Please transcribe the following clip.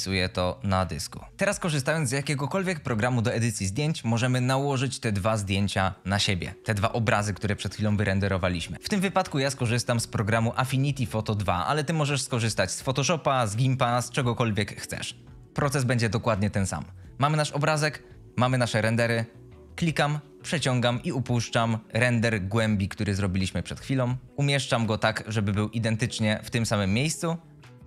zapisuję to na dysku. Teraz korzystając z jakiegokolwiek programu do edycji zdjęć, możemy nałożyć te dwa zdjęcia na siebie. Te dwa obrazy, które przed chwilą wyrenderowaliśmy. W tym wypadku ja skorzystam z programu Affinity Photo 2, ale ty możesz skorzystać z Photoshopa, z Gimpa, z czegokolwiek chcesz. Proces będzie dokładnie ten sam. Mamy nasz obrazek, mamy nasze rendery, klikam, przeciągam i upuszczam render głębi, który zrobiliśmy przed chwilą. Umieszczam go tak, żeby był identycznie w tym samym miejscu.